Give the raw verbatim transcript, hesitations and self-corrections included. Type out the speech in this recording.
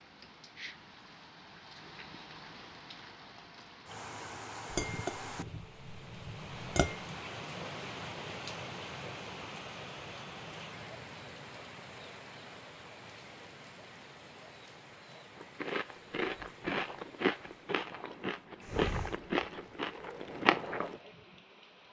(no speech)